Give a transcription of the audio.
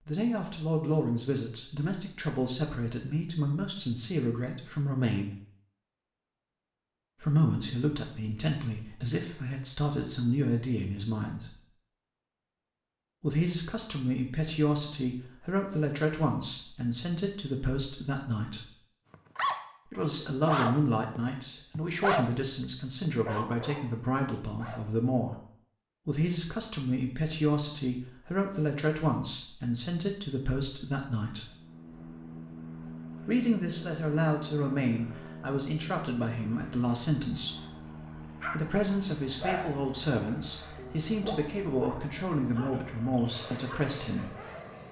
The day after Lord Loring's visit, domestic troubles separated me, to my most sincere regret, from Romayne. For a moment he looked at me intently, as if I had started some new idea in his mind. With his customary impetuosity, I wrote the letter at once, and sent it to the post that night. It was a lovely moonlight night, and we shortened the distance considerably by taking the bridle path over the moor. With his customary impetuosity, I wrote the letter at once, and sent it to the post that night. Reading this letter aloud to Romayne, I was interrupted by him at the last sentence. In the presence of his faithful old servants, he seemed to be capable of controlling the morbid remorse that oppressed him.